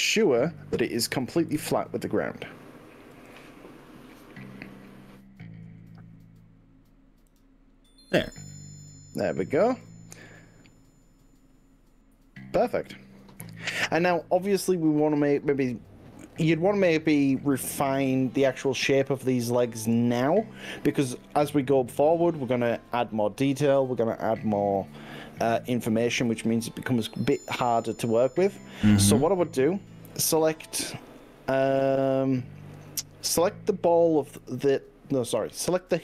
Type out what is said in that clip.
sure that it is completely flat with the ground. There. There we go. Perfect. And now, obviously, we want to you'd want to maybe refine the actual shape of these legs now, because as we go forward, we're going to add more detail, we're going to add more information, which means it becomes a bit harder to work with. So what I would do, select the ball of the... No, sorry. Select the